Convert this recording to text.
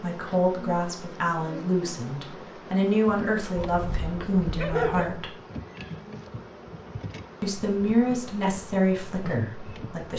My cold grasp of Alan loosened, and a new unearthly love of him bloomed in my heart. Just the merest necessary flicker, like the